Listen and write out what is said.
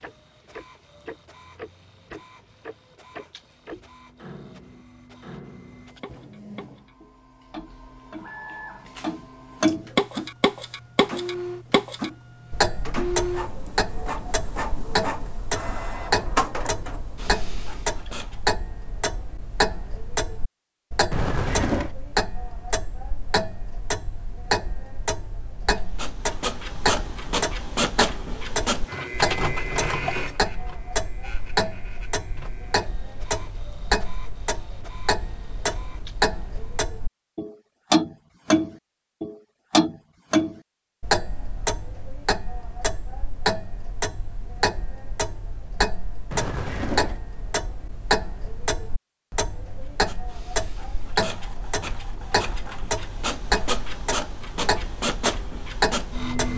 (no speech)